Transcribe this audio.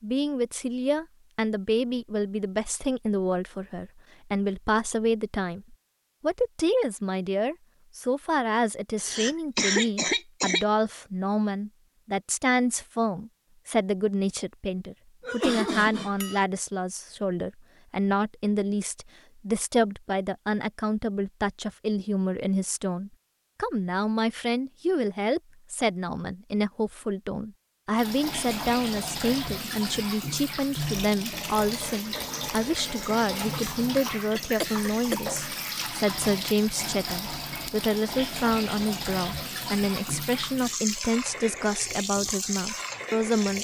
Being with Celia and the baby will be the best thing in the world for her, and will pass away the time. What it is, my dear, so far as it is raining to me, Adolphe Norman, that stands firm, said the good natured painter, putting a hand on Ladislaw's shoulder, and not in the least disturbed by the unaccountable touch of ill humour in his tone. Come now, my friend, you will help, said Norman, in a hopeful tone. I have been set down as tainted, and should be cheapened to them all the same. I wish to God we could hinder Dorothea from knowing this, said Sir James Chetham, with a little frown on his brow, and an expression of intense disgust about his mouth. Rosamond